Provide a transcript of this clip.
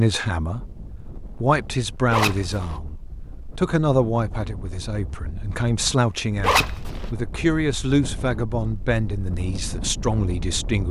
his hammer, wiped his brow with his arm, took another wipe at it with his apron, and came slouching out, with a curious loose vagabond bend in the knees that strongly distinguished